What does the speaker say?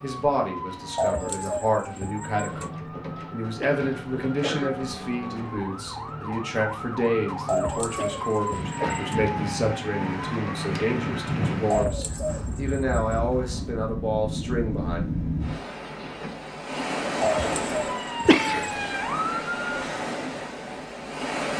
His body was discovered in the heart of the new catacomb, and it was evident from the condition of his feet and boots that he had tramped for days through the tortuous corridors which make these subterranean tombs so dangerous to explorers. Even now, I always spin out a ball of string behind me.